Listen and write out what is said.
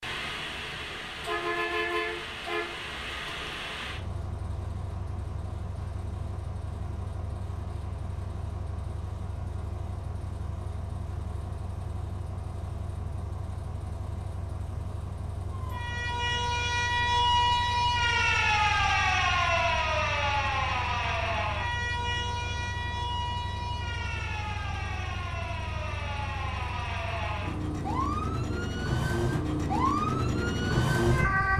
(no speech)